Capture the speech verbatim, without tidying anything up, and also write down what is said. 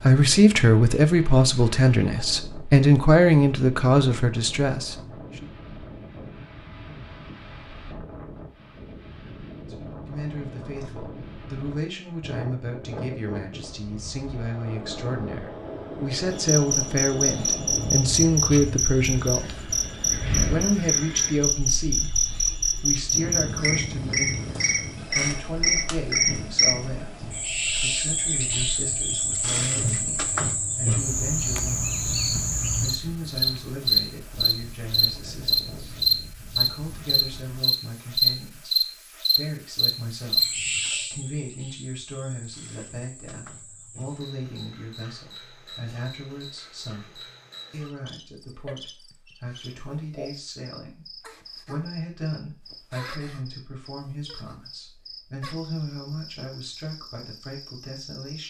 I received her with every possible tenderness, and inquiring into the cause of her distress, Commander of the Faithful, the relation which I am about to give your Majesty is singularly extraordinary. We set sail with a fair wind, and soon cleared the Persian Gulf. When we had reached the open sea, we steered our course to the Indies. On the twentieth day we saw land. The treachery of your sisters was thrown over me, and to avenge your loss, as soon as I was liberated by your generous assistance, I called together several of my companions, barracks like myself, conveyed into your storehouses at Baghdad all the lading of your vessel, and afterwards sunk. We arrived at the port after twenty days' sailing. When I had done, I prayed him to perform his promise, and told him how much I was struck by the frightful desolation